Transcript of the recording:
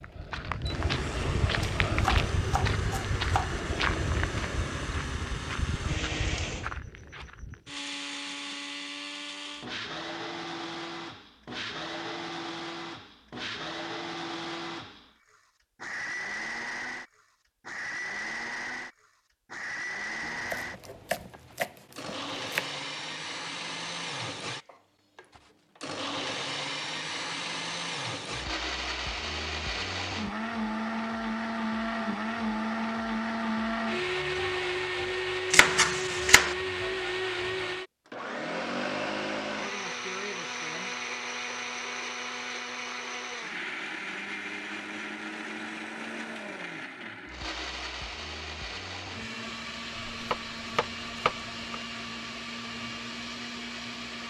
(no speech)